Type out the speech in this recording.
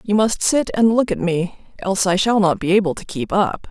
You must sit and look at me, else I shall not be able to keep up.